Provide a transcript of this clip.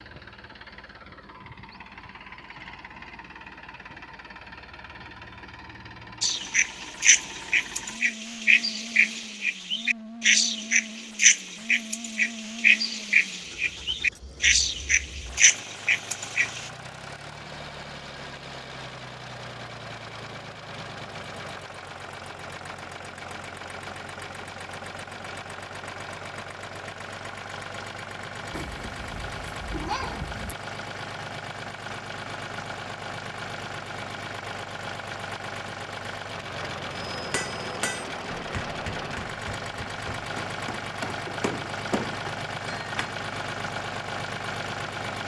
(no speech)